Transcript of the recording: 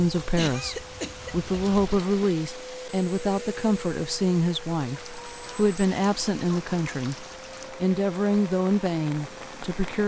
of Paris, with little hope of release, and without the comfort of seeing his wife, who had been absent in the country, endeavoring, though in vain, to procure